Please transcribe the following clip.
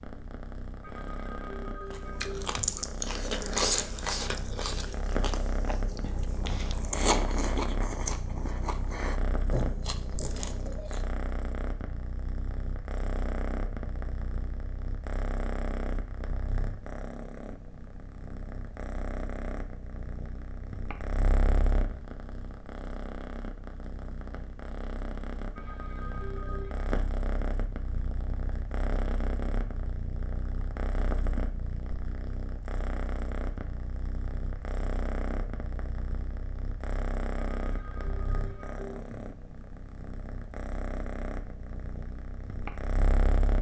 (no speech)